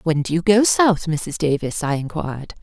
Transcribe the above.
"When do you go south, Mrs. Davis?" I inquired.